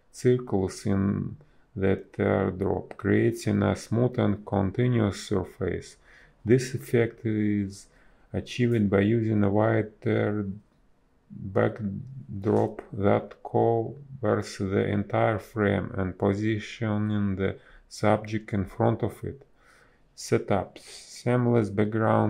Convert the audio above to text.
circles in the teardrop, creating a smooth and continuous surface. This effect is achieved by using a white backdrop that covers the entire frame and positioning the subject in front of it. Setup: seamless background